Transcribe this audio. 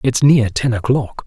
It's near 10 o'clock.